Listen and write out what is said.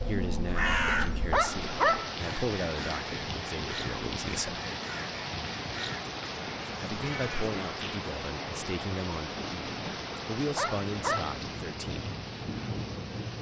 Here it is now, if you care to see. And I pulled it out of the document with English workings inside. I began by pulling out 50 gulden and staking them on. The wheel spun and stopped at 13.